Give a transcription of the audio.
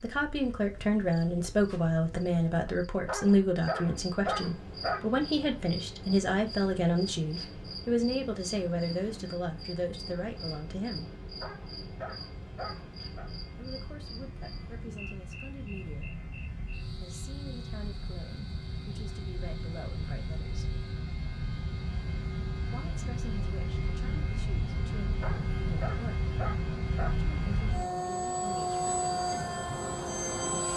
The copying clerk turned round and spoke a while with the man about the reports and legal documents in question, but when he had finished and his eye fell again on the shoes, he was unable to say whether those to the left or those to the right belonged to him. It was a coarse woodcut representing a splendid meteor, as seen in the town of Cologne, which is to be read below in bright letters. While expressing his wish to try on the shoes which he had found in the court,